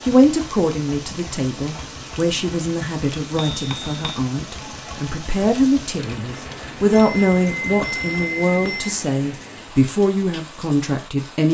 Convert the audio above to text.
He went accordingly to the table where she was in the habit of writing for her aunt, and prepared her materials without knowing what in the world to say. "Before you have contracted any